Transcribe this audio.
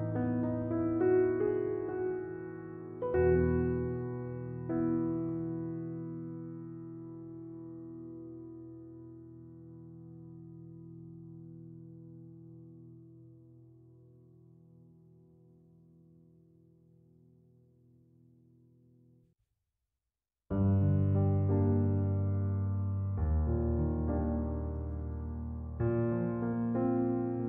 (no speech)